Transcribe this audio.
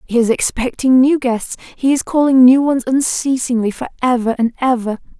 He is expecting new guests. He is calling new ones unceasingly forever and ever.